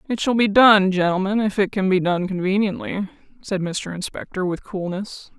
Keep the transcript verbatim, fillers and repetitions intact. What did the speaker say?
"It shall be done, gentlemen, if it can be done conveniently," said Mister Inspector with coolness.